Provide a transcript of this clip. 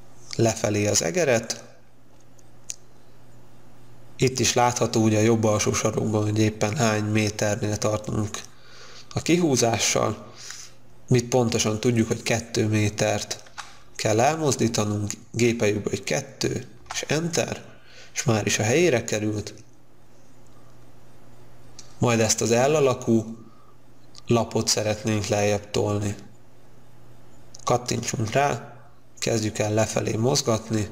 lefelé az egeret. Itt is látható ugye a jobb alsó sarokban, hogy éppen hány méternél tartunk a kihúzással. Mi pontosan tudjuk, hogy 2 métert kell elmozdítanunk, gépeljük, hogy 2, és Enter, és már is a helyére került. Majd ezt az L alakú lapot szeretnénk lejjebb tolni. Kattintsunk rá, kezdjük el lefelé mozgatni.